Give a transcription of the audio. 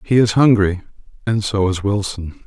He is hungry, and so is Wilson.